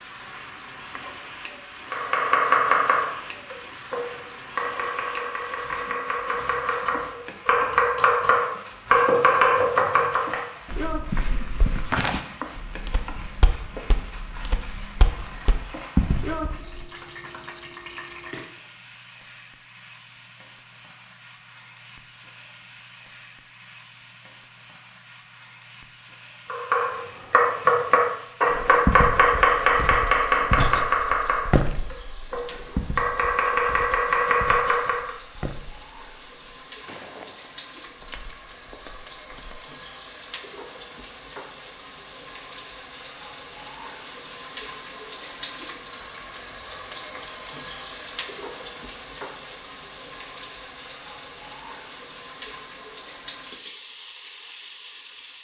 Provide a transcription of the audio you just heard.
(no speech)